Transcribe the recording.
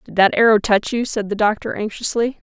"Did that arrow touch you?" said the doctor anxiously.